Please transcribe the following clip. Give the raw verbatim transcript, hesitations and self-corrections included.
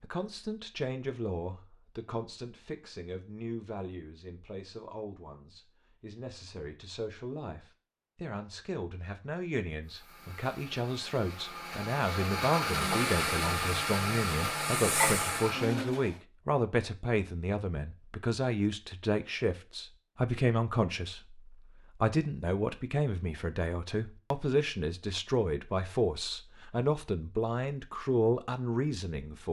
A constant change of law, the constant fixing of new values in place of old ones, is necessary to social life. They're unskilled and have no unions and cut each other's throats, and ours in the bargain if we don't belong to a strong union. I got twenty-four shillings a week, rather better paid than the other men, because I used to take shifts. I became unconscious. I didn't know what became of me for a day or two. Opposition is destroyed by force, and often blind, cruel, unreasoning force.